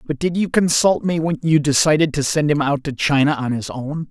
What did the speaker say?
But did you consult me when you decided to send him out to China on his own?